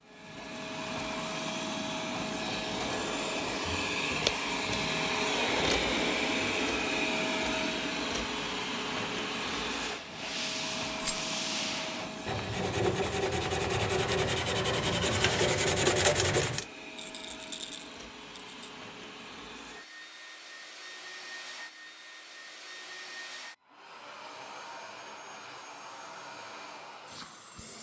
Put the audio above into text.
(no speech)